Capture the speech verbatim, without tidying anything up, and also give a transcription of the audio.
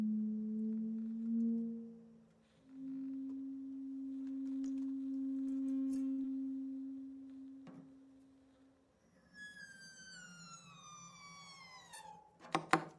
(no speech)